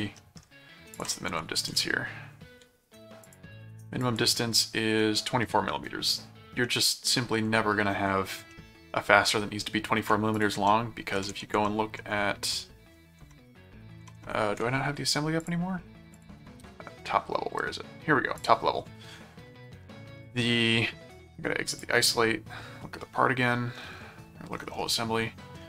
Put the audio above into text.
what's the minimum distance here? Minimum distance is 24 millimeters. You're just simply never going to have a fastener that needs to be 24 millimeters long, because if you go and look at... do I not have the assembly up anymore? Top level, where is it? Here we go, top level. I'm going to exit the isolate, look at the part again, or look at the whole assembly.